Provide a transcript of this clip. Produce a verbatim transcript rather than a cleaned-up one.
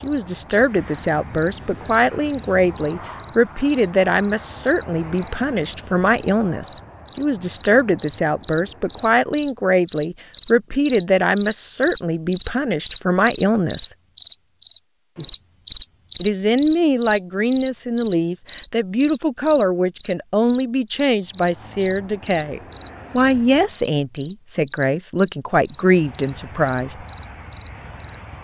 He was disturbed at this outburst, but quietly and gravely repeated that I must certainly be punished for my illness. He was disturbed at this outburst, but quietly and gravely repeated that I must certainly be punished for my illness. It is in me like greenness in the leaf, that beautiful color which can only be changed by seared decay. Why, yes, Auntie, said Grace, looking quite grieved and surprised.